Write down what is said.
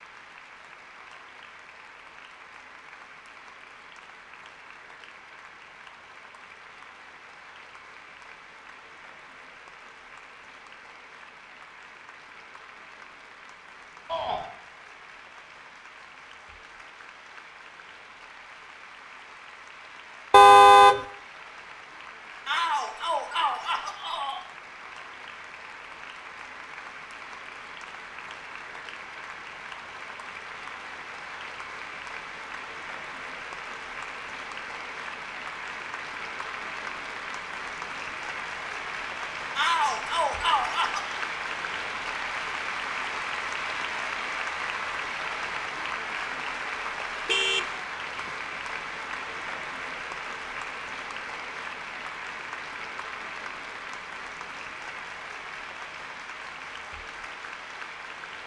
(no speech)